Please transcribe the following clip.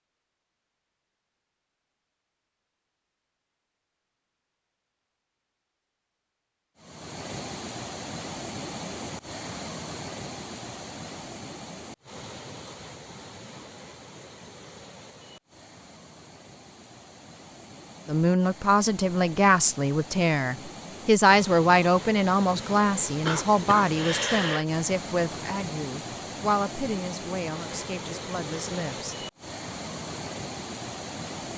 The moon looked positively ghastly with terror. His eyes were wide open and almost glassy, and his whole body was trembling as if with ague, while a piteous wail escaped his bloodless lips.